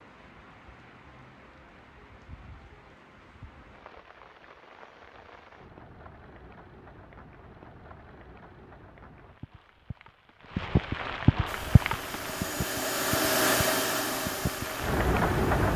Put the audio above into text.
(no speech)